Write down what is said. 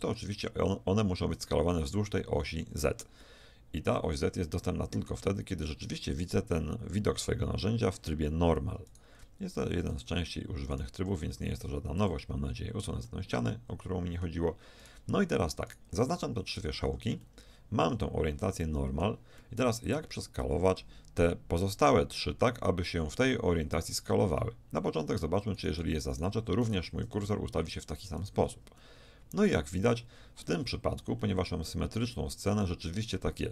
to oczywiście one muszą być skalowane wzdłuż tej osi Z. I ta oś Z jest dostępna tylko wtedy, kiedy rzeczywiście widzę ten widok swojego narzędzia w trybie normal. Jest to jeden z częściej używanych trybów, więc nie jest to żadna nowość. Mam nadzieję, usunę tę ścianę, o którą mi nie chodziło. No i teraz tak, zaznaczam te 3 wierzchołki, mam tą orientację normal i teraz jak przeskalować te pozostałe 3, tak aby się w tej orientacji skalowały. Na początek zobaczmy, czy jeżeli je zaznaczę, to również mój kursor ustawi się w taki sam sposób. No i jak widać, w tym przypadku, ponieważ mam symetryczną scenę, rzeczywiście tak jest.